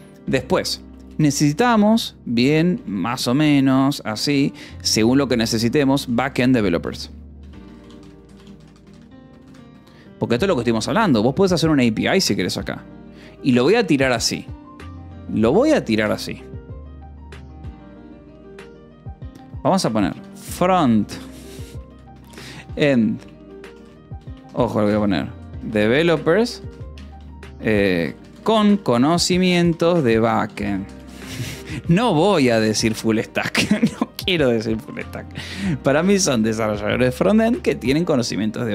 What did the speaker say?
Después, necesitamos, bien, más o menos, así, según lo que necesitemos, backend developers. Porque esto es lo que estuvimos hablando. Vos podés hacer una API si querés acá. Y lo voy a tirar así. Vamos a poner front end. Ojo, lo voy a poner. Developers con conocimientos de backend. No voy a decir full stack. No quiero decir full stack. Para mí son desarrolladores de frontend que tienen conocimientos de